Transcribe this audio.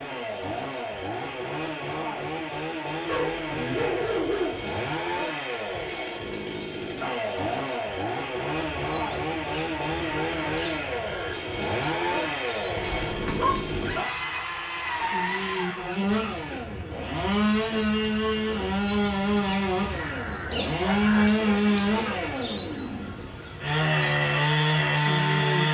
(no speech)